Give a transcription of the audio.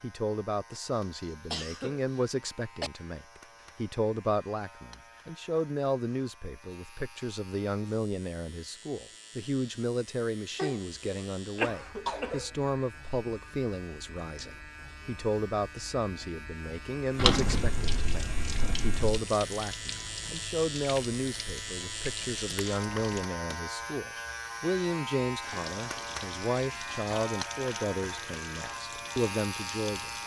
He told about the sums he had been making and was expecting to make. He told about Lackman and showed Nell the newspaper with pictures of the young millionaire at his school. The huge military machine was getting underway. The storm of public feeling was rising. He told about the sums he had been making and was expecting to make. He told about Lackman and showed Nell the newspaper with pictures of the young millionaire at his school. William James Connor, his wife, child, and 4 brothers came next, 2 of them to Georgia.